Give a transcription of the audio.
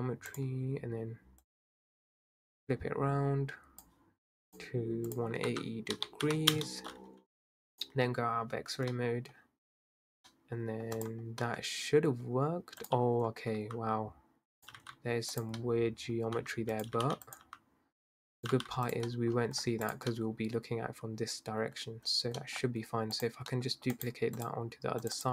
geometry and then flip it around to 180 degrees, then go out of X-ray mode, and then that should have worked. Oh, okay, wow, there's some weird geometry there, but the good part is we won't see that because we'll be looking at it from this direction, so that should be fine. So if I can just duplicate that onto the other side.